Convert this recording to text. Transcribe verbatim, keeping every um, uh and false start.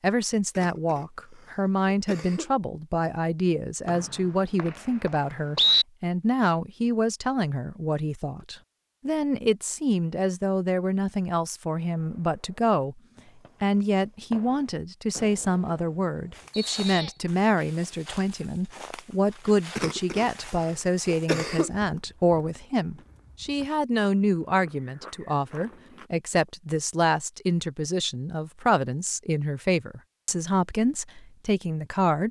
Ever since that walk, her mind had been troubled by ideas as to what he would think about her, and now he was telling her what he thought. Then it seemed as though there were nothing else for him but to go, and yet he wanted to say some other word. If she meant to marry Mister Twentyman, what good could she get by associating with his aunt or with him? She had no new argument to offer, except this last interposition of Providence in her favor. Missus Hopkins, taking the card,